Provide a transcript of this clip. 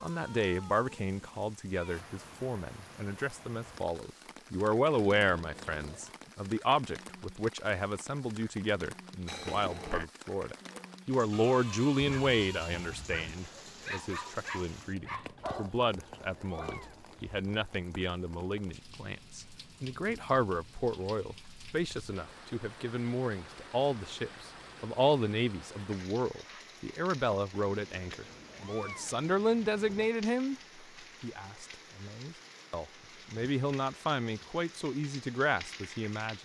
On that day, Barbicane called together his 4 men and addressed them as follows. You are well aware, my friends, of the object with which I have assembled you together in this wild part of Florida. You are Lord Julian Wade, I understand, was his truculent greeting. For Blood, at the moment, he had nothing beyond a malignant glance. In the great harbor of Port Royal, spacious enough to have given moorings to all the ships of all the navies of the world, the Arabella rode at anchor. Lord Sunderland designated him? He asked, amazed. Well, maybe he'll not find me quite so easy to grasp as he imagined.